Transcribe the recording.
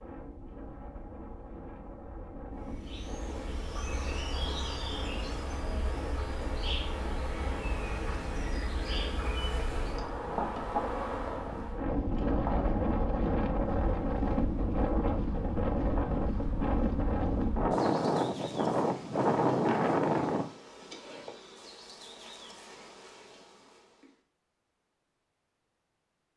(no speech)